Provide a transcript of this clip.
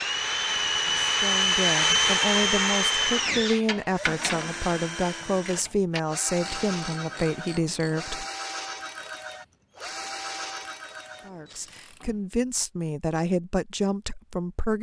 Stone dead, and only the most Herculean efforts on the part of Belclova's females saved him from the fate he deserved. Sparks convinced me that I had but jumped from purgatory